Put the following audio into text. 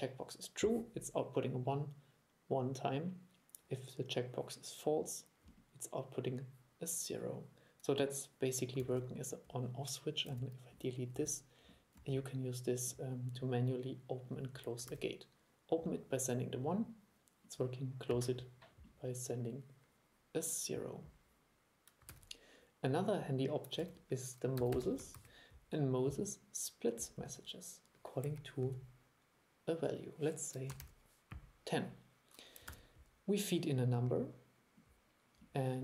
checkbox is true, it's outputting a 1 one time. If the checkbox is false, it's outputting a 0. So that's basically working as an on-off switch, and if I delete this, you can use this to manually open and close a gate. Open it by sending the 1, it's working, close it by sending a 0. Another handy object is the Moses, and Moses splits messages according to a value, let's say 10. We feed in a number, and